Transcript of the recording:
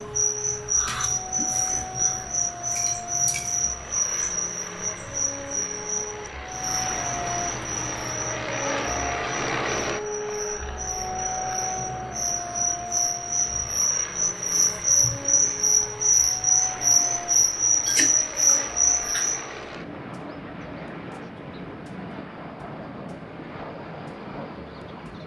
(no speech)